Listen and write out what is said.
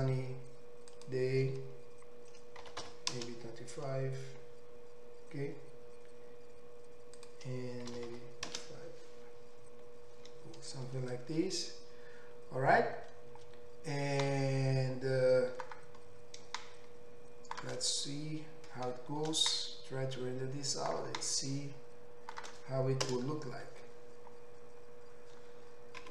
sunny day, maybe 35, okay, and maybe 5, something like this. All right, and let's see how it goes. Try to render this out and see how it will look like.